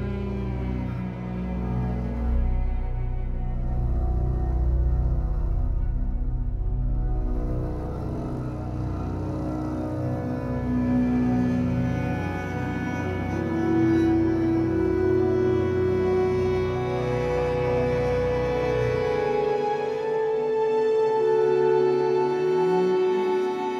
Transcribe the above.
(no speech)